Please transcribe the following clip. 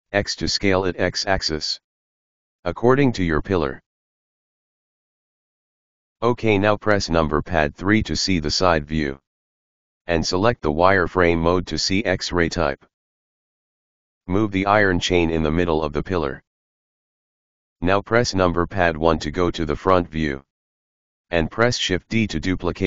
X to scale at X-axis. According to your pillar. OK, now press number pad 3 to see the side view. And select the wireframe mode to see X-ray type. Move the iron chain in the middle of the pillar. Now press number pad 1 to go to the front view. And press Shift D to duplicate